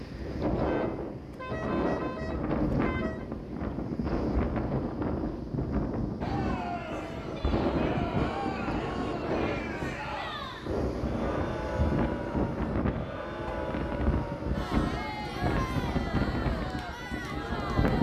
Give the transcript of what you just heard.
(no speech)